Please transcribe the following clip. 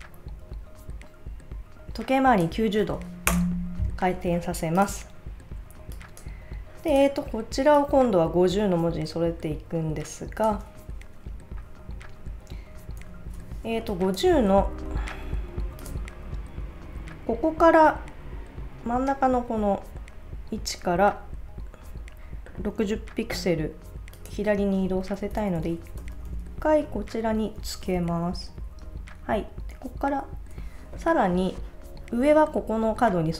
時計回りに90度回転させます。で、こちらを今度は50の文字に揃えていくんですが、50のここから真ん中のこの位置から60ピクセル左に移動させたいので、1回こちらにつけます。はい。でここからさらに上はここの角に沿